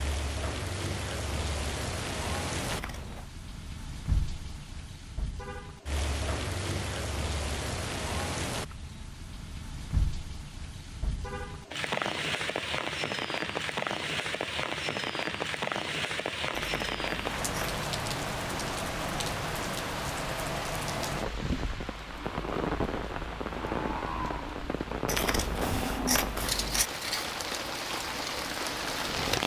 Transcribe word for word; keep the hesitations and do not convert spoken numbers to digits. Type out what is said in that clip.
(no speech)